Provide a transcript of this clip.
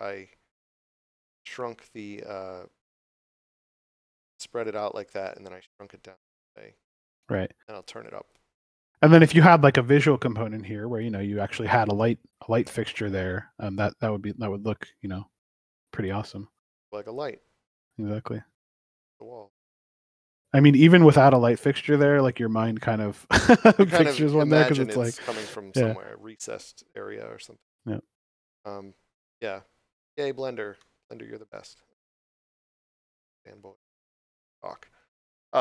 I shrunk the, spread it out like that, and then I shrunk it down. Right. And I'll turn it up. And then if you had like a visual component here where, you actually had a light fixture there, that would look, pretty awesome. Like a light. Exactly. The wall. I mean, even without a light fixture there, like your mind kind of pictures one there because it's like coming from somewhere, a recessed area or something. Yeah. Yeah. Yay, Blender. Blender, you're the best. Fanboy. Talk.